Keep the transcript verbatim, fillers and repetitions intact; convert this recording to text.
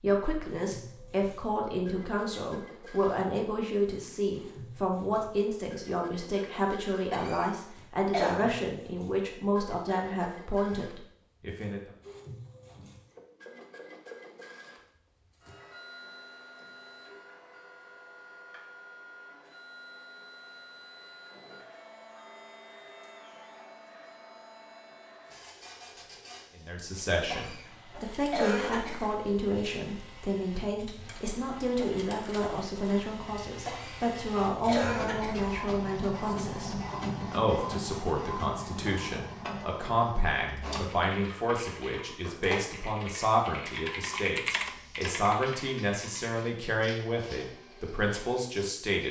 Your quickness, if called into counsel, will enable you to see from what instincts your mistakes habitually arise and the direction in which most of them have pointed. If in it in their succession. The things we have called intuition, they maintain, is not due to irregular or supernatural causes, but to our own normal natural mental processes. An oath to support the Constitution, a compact, the binding force of which is based upon the sovereignty of the states, a sovereignty necessarily carrying with it the principles just stated.